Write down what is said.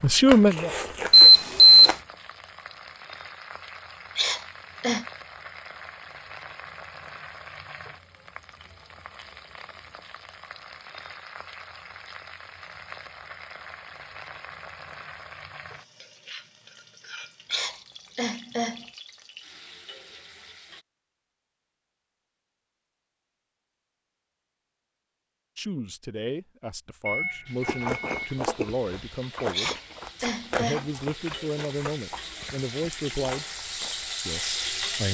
Monsieur Magua. Choose today, asked Defarge, motioning to Mr. Lorry to come forward. The head was lifted for another moment, and a voice replied, "Yes,